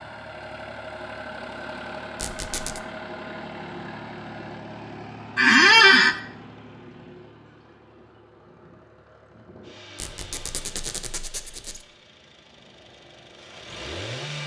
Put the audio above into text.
(no speech)